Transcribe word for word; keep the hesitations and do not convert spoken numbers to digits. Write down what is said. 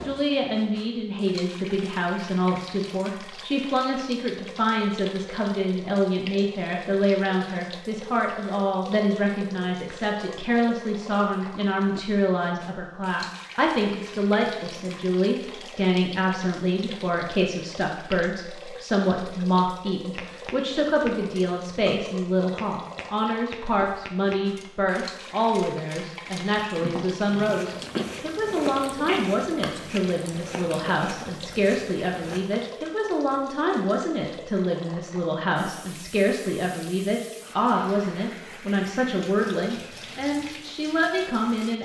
Julia envied and hated the big house and all it stood for. She flung a secret defiance at this coveted and elegant Mayfair that lay around her, this heart of all that is recognized, accepted, carelessly sovereign in our materialized upper class. I think it's delightful, said Julie, scanning absently before a case of stuffed birds, somewhat moth-eaten, which took up a good deal of space in the little hall. Honors, parks, money, birth, all were theirs, as naturally as the sun rose. It was a long time, wasn't it, to live in this little house and scarcely ever leave it? It was a long time, wasn't it, to live in this little house and scarcely ever leave it? Odd, wasn't it, when I'm such a wordling? And she let me come in and